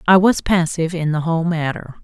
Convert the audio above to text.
I was passive in the whole matter.